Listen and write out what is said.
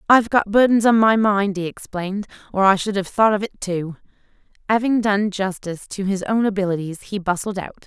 "I've got burdens on my mind," he explained, "or I should have thought of it too." Having done justice to his own abilities, he bustled out.